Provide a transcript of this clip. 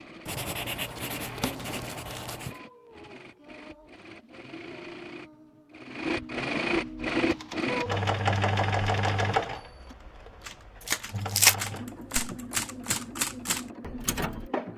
(no speech)